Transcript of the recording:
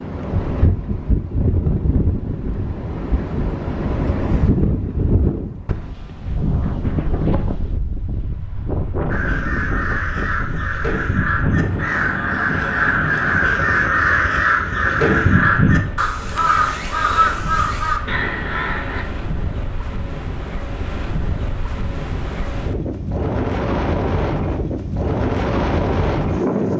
(no speech)